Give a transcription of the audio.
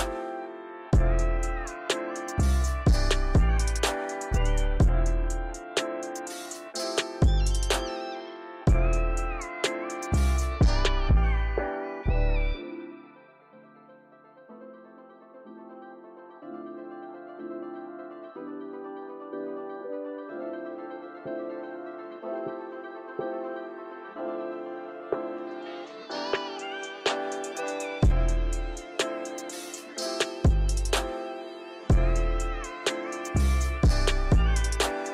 (no speech)